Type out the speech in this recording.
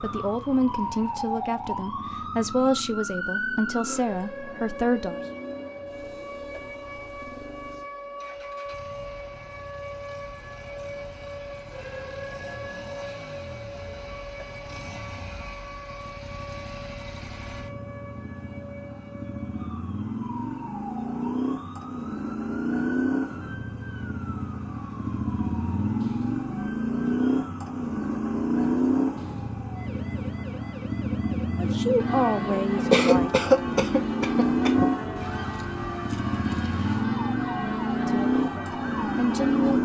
but the old woman continued to look after them as well as she was able until Sarah, her third daughter, she always white. And generally